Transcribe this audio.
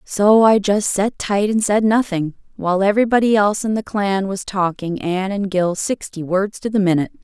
So I just sat tight and said nothing, while everybody else in the clan was talking Anne and Gil 60 words to the minute.